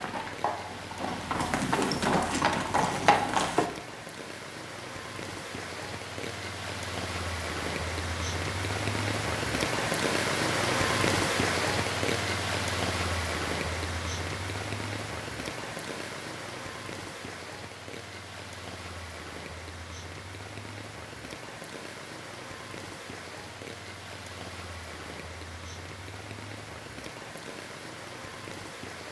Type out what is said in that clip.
(no speech)